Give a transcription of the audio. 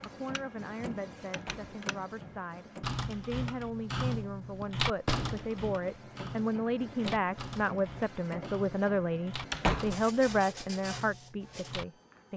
a corner of an iron bedstead stuck into Robert's side, and Jane had only standing room for one foot, but they bore it, and when the lady came back, not with Septimus, but with another lady, they held their breath and their hearts beat thickly.